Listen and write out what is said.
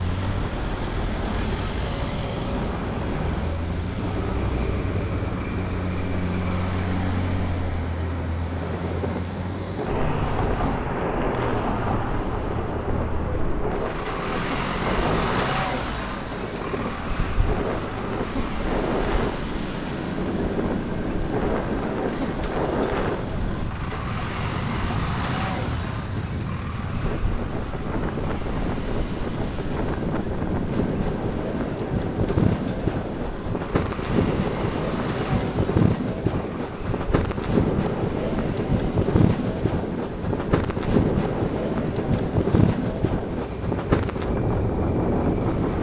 (no speech)